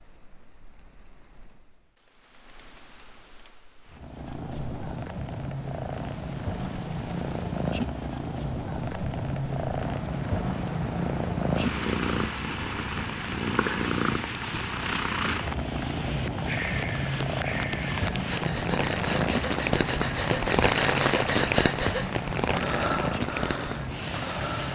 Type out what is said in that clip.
(no speech)